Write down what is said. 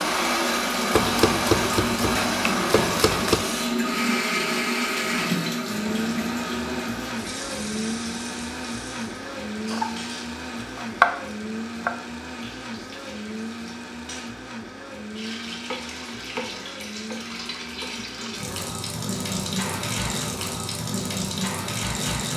(no speech)